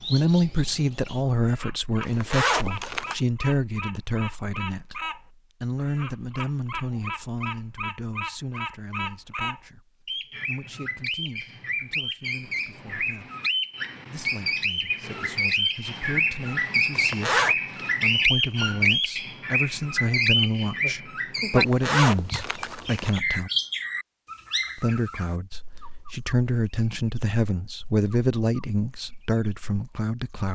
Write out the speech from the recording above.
When Emily perceived that all her efforts were ineffectual, she interrogated the terrified Annette, and learned that Madame Montoni had fallen into a doze soon after Emily's departure, in which she had continued until a few minutes before death. "This light, lady," said the soldier, "has appeared tonight as you see it, on the point of my lance, ever since I have been on watch. But what it means, I cannot tell." Thunder clouds. She turned her attention to the heavens, where the vivid lightnings darted from cloud to cloud.